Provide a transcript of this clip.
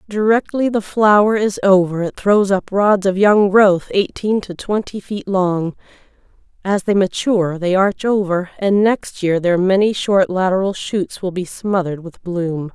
Directly the flower is over, it throws up rods of young growth 18 to 20 feet long. As they mature, they arch over, and next year their many short lateral shoots will be smothered with bloom.